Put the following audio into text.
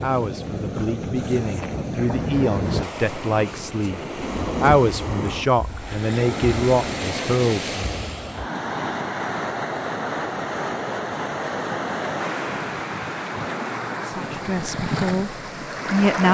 Hours from the bleak beginning, through the aeons of deathlike sleep. Hours from the shock when the naked rock was hurled from me. Soft dress before, and yet now